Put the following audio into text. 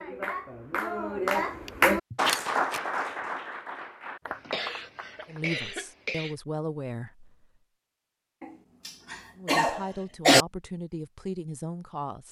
Leave us. Dale was well aware. He was entitled to an opportunity of pleading his own cause.